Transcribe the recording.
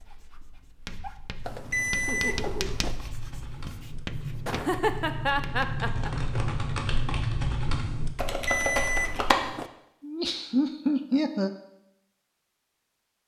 (no speech)